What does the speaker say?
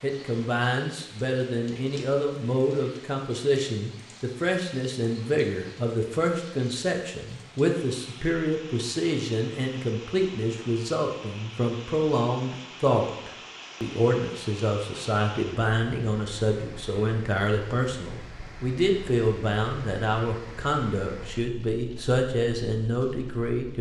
It combines, better than any other mode of composition, the freshness and vigor of the first conception with the superior precision and completeness resulting from prolonged thought. The ordinances of society binding on a subject so entirely personal, we did feel bound that our conduct should be such as in no degree to